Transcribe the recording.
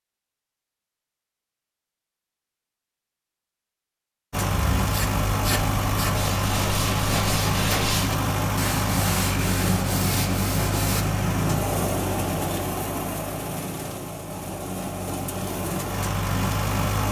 (no speech)